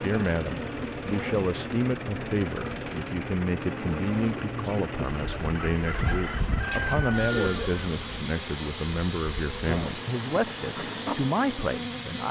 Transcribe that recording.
Dear Madam, we shall esteem it a favor if you can make it convenient to call upon us one day next week, upon a matter of business connected with a member of your family. His Weston, to my place, and